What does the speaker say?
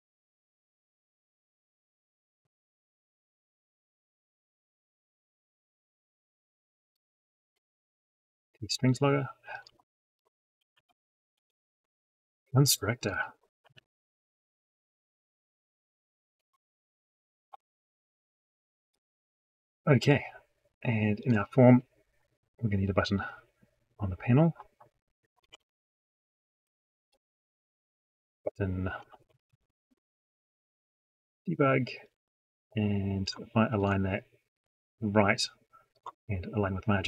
Strings logger. Constructor. Okay, and in our form, we're going to need a button on the panel. Button debug, and I might align that right and align with margin.